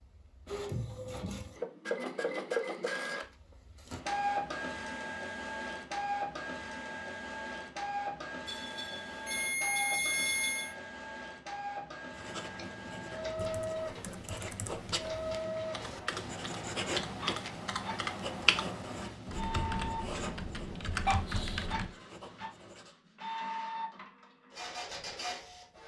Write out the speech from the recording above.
(no speech)